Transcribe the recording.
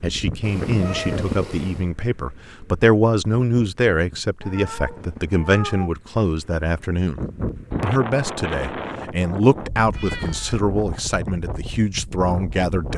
As she came in, she took up the evening paper, but there was no news there except to the effect that the convention would close that afternoon. Her best today, and looked out with considerable excitement at the huge throng gathered to